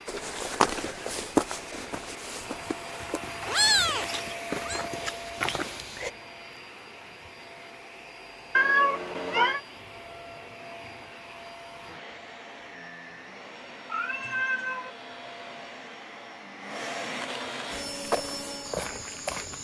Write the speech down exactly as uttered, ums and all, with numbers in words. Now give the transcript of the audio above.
(no speech)